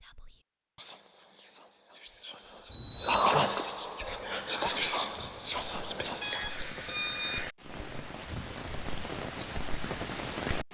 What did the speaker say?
(no speech)